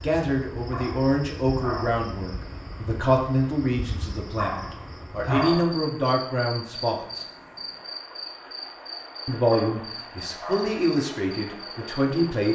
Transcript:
Scattered over the orange-ochre groundwork of the continental regions of the planet are any number of dark brown spots. The volume is fully illustrated with 20 plates